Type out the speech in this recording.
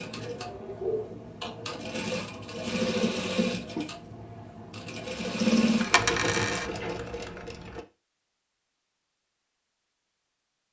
(no speech)